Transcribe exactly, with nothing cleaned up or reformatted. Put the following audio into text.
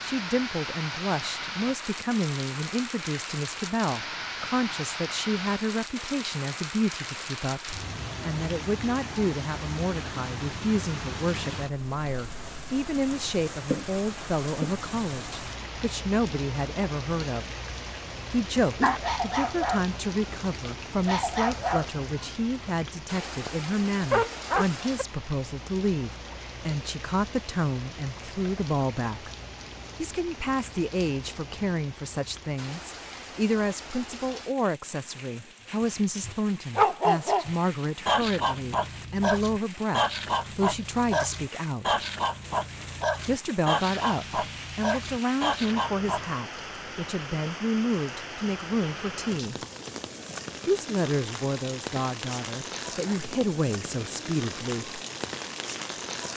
She dimpled and blushed most becomingly when introduced to Mister Bell, conscious that she had her reputation as a beauty to keep up, and that it would not do to have a Mordecai refusing to worship and admire, even in the shape of an old fellow of a college, which nobody had ever heard of. He joked to give her time to recover from the slight flutter which he had detected in her manner on his proposal to leave, and she caught the tone and threw the ball back. He's getting past the age for caring for such things, either as principal or accessory. How is Missus Thornton? Asked Margaret hurriedly and below her breath, though she tried to speak out. Mister Bell got up and looked around him for his hat, which had been removed to make room for tea. Whose letters were those, goddaughter, that you hid away so speedily?